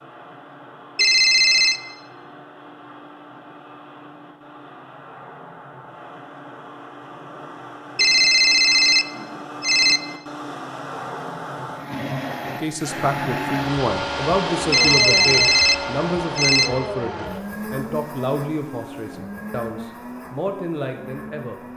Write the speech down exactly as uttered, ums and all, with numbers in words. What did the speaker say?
Cases packed with freaking wine. About the circular buffet, numbers of men called for it and talked loudly of horse racing. Towns, more tin-like than ever.